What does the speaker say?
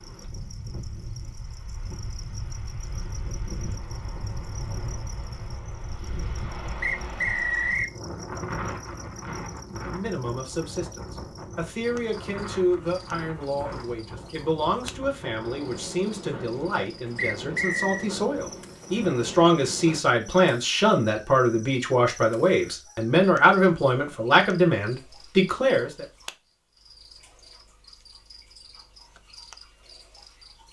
Minimum of subsistence. A theory akin to the iron law of wages. It belongs to a family which seems to delight in deserts and salty soil. Even the strongest seaside plants shun that part of the beach washed by the waves, and men are out of employment for lack of demand, declares that